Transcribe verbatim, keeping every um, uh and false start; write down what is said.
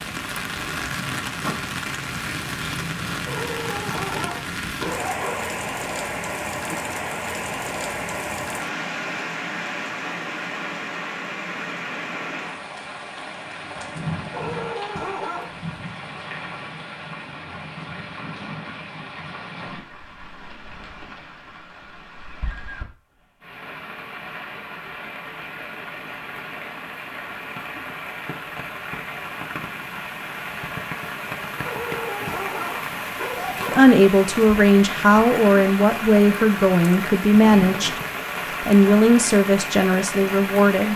Unable to arrange how or in what way her going could be managed, and willing service generously rewarded.